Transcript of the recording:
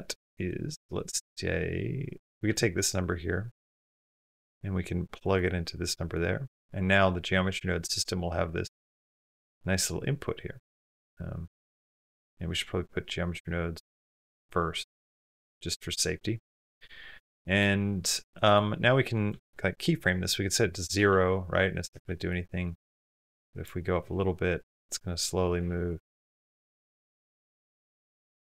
is, let's say, we could take this number here and we can plug it into this number there. And now the geometry node system will have this nice little input here. And we should probably put geometry nodes first, just for safety. And now we can kind of keyframe this. We can set it to 0, right? And it's not going to do anything. But if we go up a little bit, it's going to slowly move.